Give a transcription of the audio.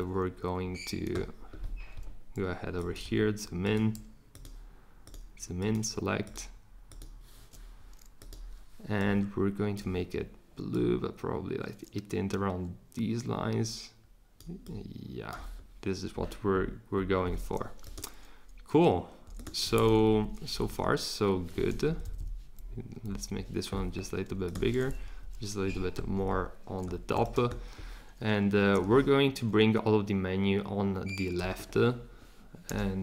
we're going to go ahead over here, zoom in, select, and we're going to make it blue, but probably like a tint around these lines. Yeah, this is what we're going for. Cool. So far so good. Let's make this one just a little bit bigger, just a little bit more on the top, and we're going to bring all of the menu on the left, and